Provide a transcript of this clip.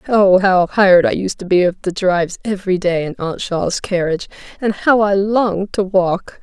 Oh, how tired I used to be of the drives every day in Aunt Shaw's carriage, and how I longed to walk.